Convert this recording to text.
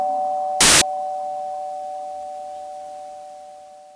(no speech)